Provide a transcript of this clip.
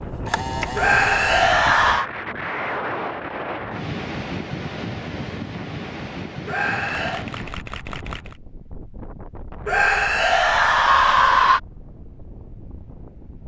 (no speech)